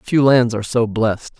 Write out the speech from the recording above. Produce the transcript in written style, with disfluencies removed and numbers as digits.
Few lands are so blessed.